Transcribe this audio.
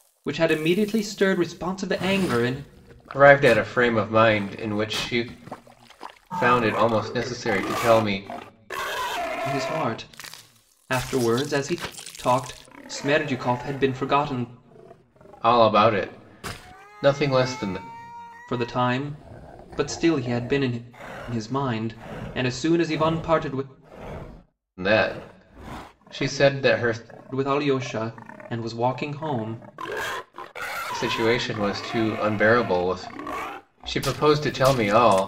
which had immediately stirred responsive anger in... Arrived at a frame of mind in which she found it almost necessary to tell me. In his heart. Afterwards, as he talked, Smerdyakoff had been forgotten. All about it. Nothing less than that. For the time, but still he had been in his mind, and as soon as Ivan parted with... That. She said that her... with Alyosha, and was walking home. The situation was too unbearable. She proposed to tell me all.